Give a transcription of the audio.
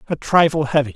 a trifle heavy.